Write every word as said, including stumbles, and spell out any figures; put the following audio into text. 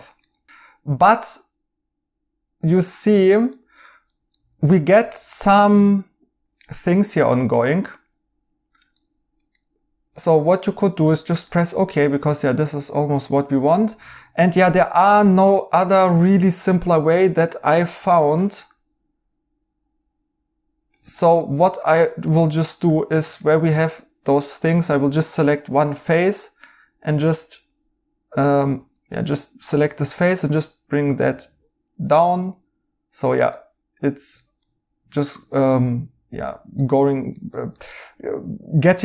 But you see, we get some things here ongoing. So what you could do is just press OK, because yeah, this is almost what we want. And yeah, there are no other really simpler way that I found. So what I will just do is, where we have those things, I will just select one face and just, um, yeah, just select this face and just bring that down. So yeah, it's just, um, yeah, going, uh, getting